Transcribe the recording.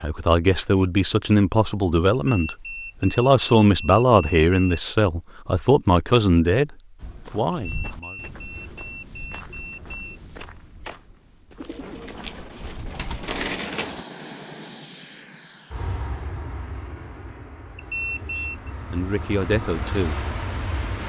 How could I guess there would be such an impossible development? Until I saw Miss Ballard here in this cell, I thought my cousin dead. Why? And Ricky Odetto too.